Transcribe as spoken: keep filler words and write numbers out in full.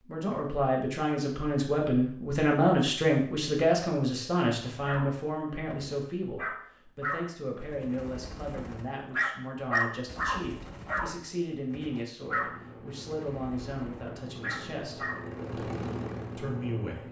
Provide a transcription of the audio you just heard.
Mordaunt replied by trying his opponent's weapon with an amount of strength which the Gascon was astonished to find in a form apparently so feeble. But thanks to a parry no less clever than that which Mordaunt had just achieved, he succeeded in meeting his sword, which slid along his own without touching his chest. Turn me away,